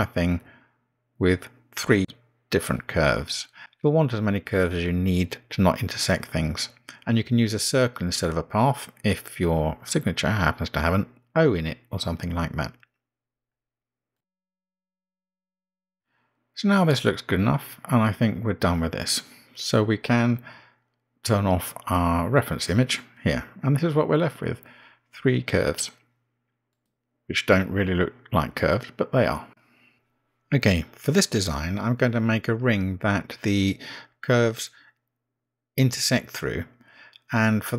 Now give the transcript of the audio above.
pathing with 3 different curves. You'll want as many curves as you need to not intersect things. And you can use a circle instead of a path if your signature happens to have an O in it or something like that. So now this looks good enough, and I think we're done with this. So we can turn off our reference image here, and this is what we're left with. 3 curves, which don't really look like curves, but they are. Okay, for this design, I'm going to make a ring that the curves intersect through, and for